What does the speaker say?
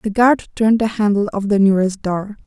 The guard turned the handle of the nearest door.